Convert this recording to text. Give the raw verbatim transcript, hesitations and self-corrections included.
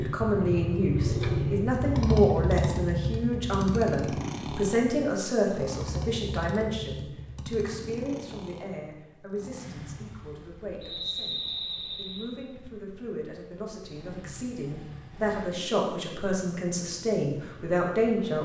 commonly in use, is nothing more or less than a huge umbrella, presenting a surface of sufficient dimension to experience from the air a resistance equal to the rate of descent, in moving through the fluid at a velocity not exceeding that of the shock which a person can sustain without danger